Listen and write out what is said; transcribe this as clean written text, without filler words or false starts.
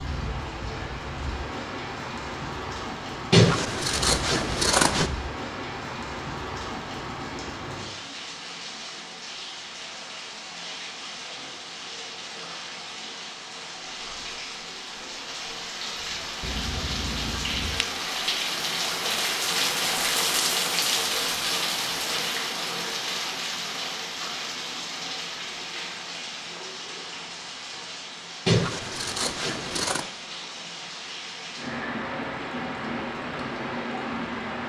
(no speech)